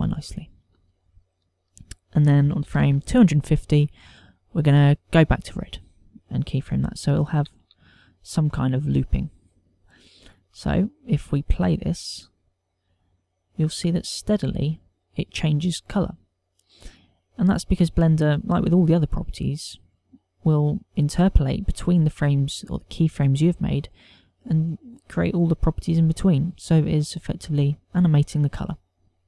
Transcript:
quite nicely. And then on frame 250, we're going to go back to red and keyframe that, so it'll have some kind of looping. So if we play this, you'll see that steadily it changes colour. And that's because Blender, like with all the other properties, will interpolate between the frames or the keyframes you've made and create all the properties in between. So it is effectively animating the colour.